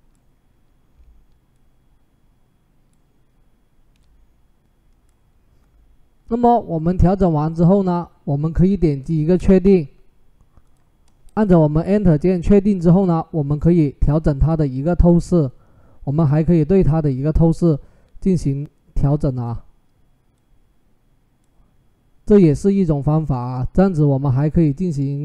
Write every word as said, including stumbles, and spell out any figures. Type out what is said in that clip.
那么我们调整完之后呢，我们可以点击一个确定，按着我们 Enter 键确定之后呢，我们可以调整它的一个透视，我们还可以对它的一个透视进行调整啊，这也是一种方法啊。这样子我们还可以进行